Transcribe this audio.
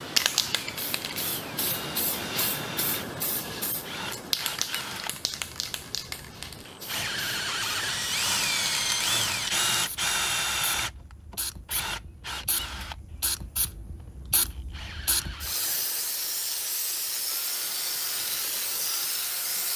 (no speech)